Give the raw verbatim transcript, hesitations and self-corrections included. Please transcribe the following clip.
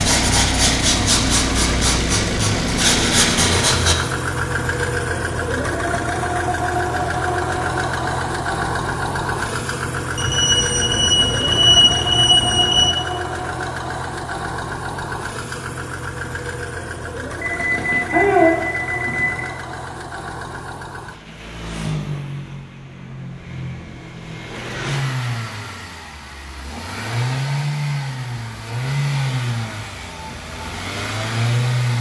(no speech)